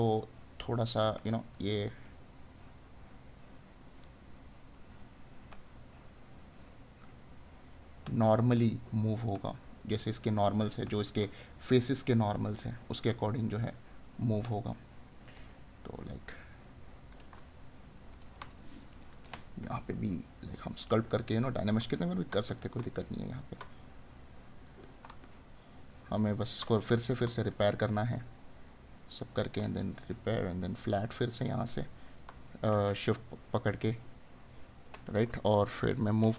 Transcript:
तो थोड़ा सा ये नॉर्मली मूव होगा, जैसे इसके नॉर्मल्स है, जो इसके फेसेस के नॉर्मल्स हैं उसके अकॉर्डिंग जो है मूव होगा। तो लाइक यहाँ पे भी लाइक हम स्कल्प करके डायनामिक्स कितने में भी कर सकते, कोई दिक्कत नहीं है। यहाँ पे हमें बस इसको फिर से रिपेयर करना है सब करके, and then repair and then flat, फिर से यहाँ से शिफ्ट पकड़ के राइट, और फिर मैं मूव